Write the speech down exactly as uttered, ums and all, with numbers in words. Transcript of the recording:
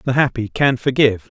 The happy can forgive.